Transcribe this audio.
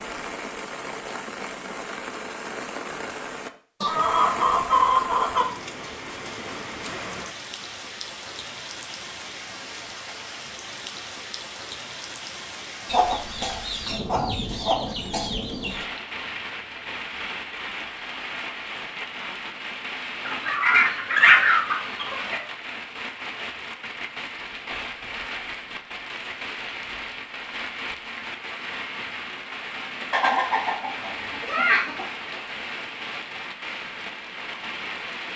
(no speech)